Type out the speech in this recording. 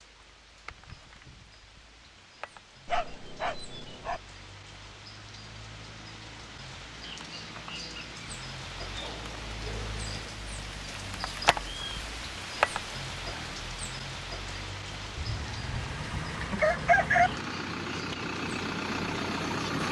(no speech)